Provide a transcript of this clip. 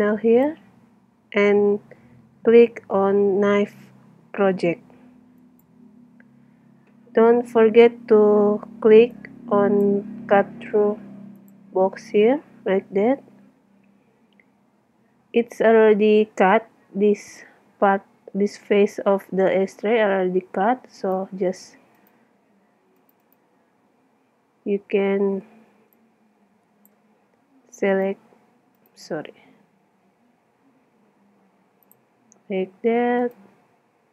Now here, and click on knife project. Don't forget to click on cut through box here, like that. It's already cut. This part, this face of the X-ray already cut, so just you can select, like that,